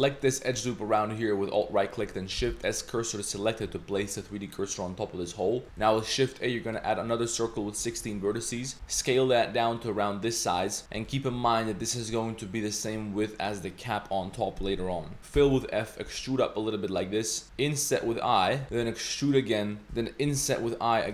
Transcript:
Select this edge loop around here with Alt right click, then Shift S cursor to select it to place the 3D cursor on top of this hole. Now with Shift A, you're going to add another circle with 16 vertices. Scale that down to around this size, and keep in mind that this is going to be the same width as the cap on top later on. Fill with F, extrude up a little bit like this, inset with I, then extrude again, then inset with I again.